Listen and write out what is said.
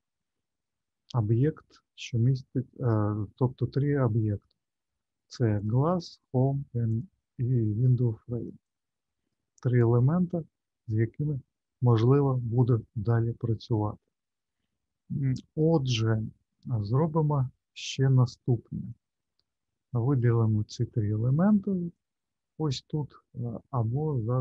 об'єкт, що містить, тобто 3 об'єкти. Це Glass, Home і Window Frame. 3 елемента, з якими можливо буде далі працювати. Отже, зробимо ще наступне. Виділимо ці 3 елементи ось тут, або за